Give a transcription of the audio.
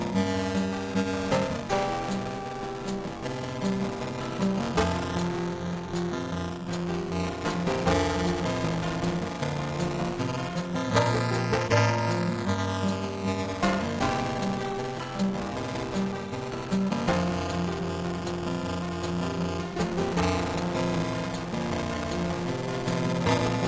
(no speech)